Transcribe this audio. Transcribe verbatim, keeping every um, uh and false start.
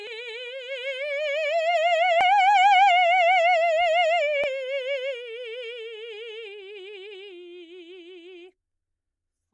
(no speech)